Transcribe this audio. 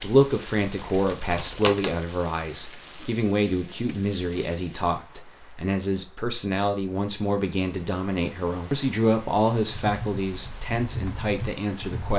The look of frantic horror passed slowly out of her eyes, giving way to acute misery as he talked, and as his personality once more began to dominate her own. Percy drew up all his faculties tense and tight to answer the question.